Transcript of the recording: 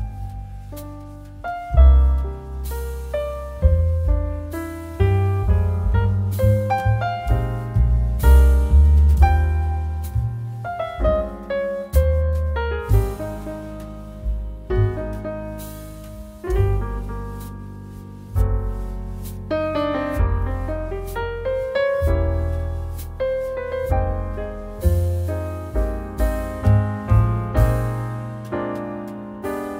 (no speech)